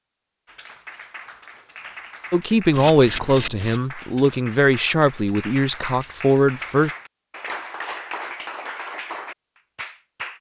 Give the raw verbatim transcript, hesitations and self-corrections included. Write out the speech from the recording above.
So keeping always close to him, looking very sharply with ears cocked forward first.